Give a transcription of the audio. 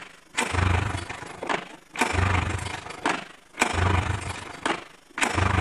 (no speech)